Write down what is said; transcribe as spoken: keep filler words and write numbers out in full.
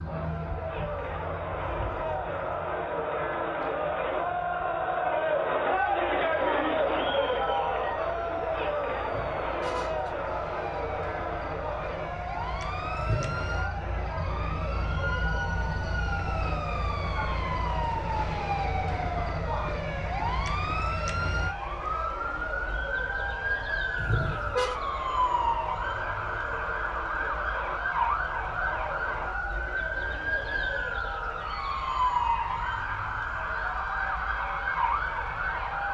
(no speech)